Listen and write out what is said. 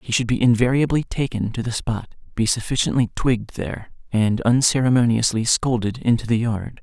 he should be invariably taken to the spot, be sufficiently twigged there, and unceremoniously scolded into the yard.